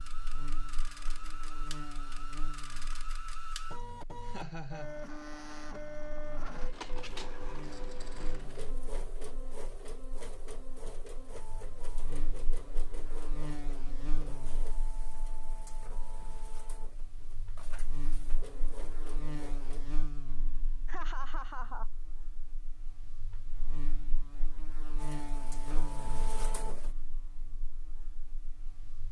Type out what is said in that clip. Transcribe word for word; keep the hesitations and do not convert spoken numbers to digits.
(no speech)